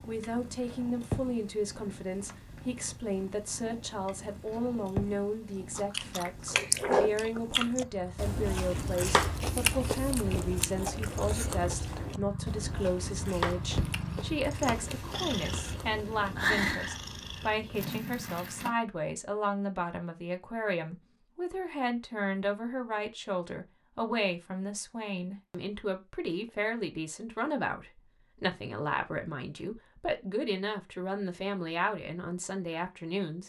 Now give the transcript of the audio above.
Without taking them fully into his confidence, he explained that Sir Charles had all along known the exact facts bearing upon her death and burial place, but for family reasons he thought it best not to disclose his knowledge. She affects a coyness and lack of interest by hitching herself sideways along the bottom of the aquarium, with her head turned over her right shoulder, away from the Swain, into a fairly decent runabout. Nothing elaborate, mind you, but good enough to run the family out in on Sunday afternoons.